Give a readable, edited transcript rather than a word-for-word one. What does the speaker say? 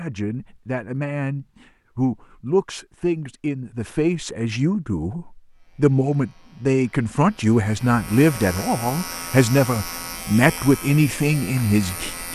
imagine that a man who looks things in the face as you do, the moment they confront you, has not lived at all, has never met with anything in his